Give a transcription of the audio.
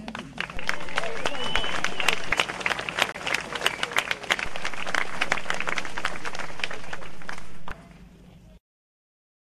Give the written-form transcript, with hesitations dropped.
(no speech)